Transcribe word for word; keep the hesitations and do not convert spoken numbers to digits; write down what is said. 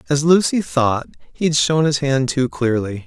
As Lucy thought, he'd shown his hand too clearly.